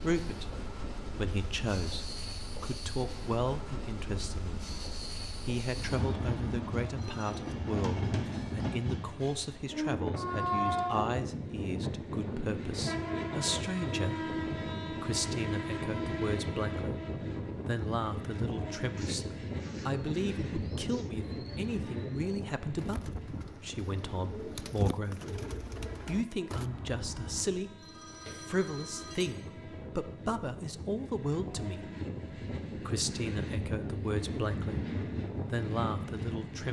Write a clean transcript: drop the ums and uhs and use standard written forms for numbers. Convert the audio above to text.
Rupert, when he chose, could talk well and interestingly. He had travelled over the greater part of the world, and in the course of his travels had used eyes and ears to good purpose. "A stranger?" Christina echoed the words blankly, then laughed a little tremulously. "I believe it would kill me if anything really happened to Bum," she went on, more gravely. "You think I'm just a silly, frivolous thing, but Bubba is all the world to me." Christina echoed the words blankly, then laughed a little tremulously.